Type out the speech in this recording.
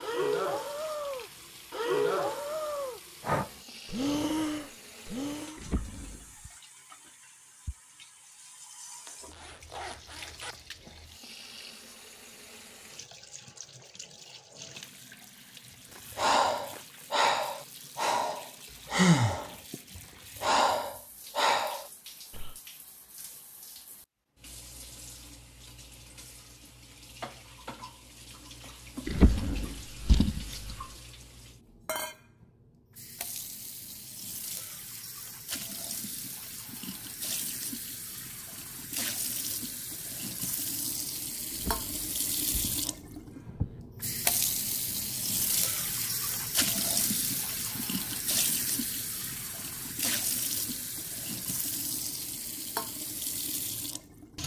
(no speech)